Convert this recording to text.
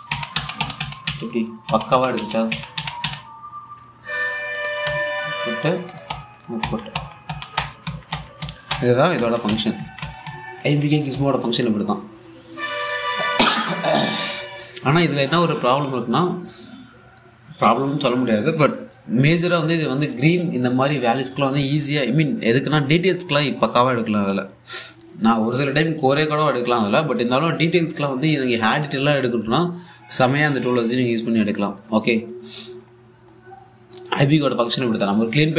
இப்படி பக்காவாக எடுத்துச்சா போட்டு போட்டு இதுதான் இதோட ஃபங்க்ஷன். ஐபிகே கிஸ்மோட ஃபங்க்ஷன் இப்படி தான். ஆனால் இதில் என்ன ஒரு ப்ராப்ளம் இருக்குன்னா, ப்ராப்ளம்னு சொல்ல முடியாது, பட் மேஜராக வந்து இது வந்து க்ரீன் இந்த மாதிரி வேல்யூஸ்க்குலாம் வந்து ஈஸியாக, ஐ மீன் எதுக்குன்னா டீட்டெயில்ஸ்க்கெலாம் பக்காவாக எடுக்கலாம். அதில் நான் ஒரு சில டைம் கோரே கூட எடுக்கலாம் அதில், பட் இருந்தாலும் டீட்டெயில்ஸ்க்கெலாம் வந்து நீங்கள் ஹேர் டீட்டெயிலாக எடுக்கணும்னா செமையாக அந்த டூலை வச்சு நீங்கள் யூஸ் பண்ணி எடுக்கலாம். ஓகே, ஐபிகேயோட ஃபங்க்ஷன் இப்படி தான். நம்ம ஒரு க்ளீன்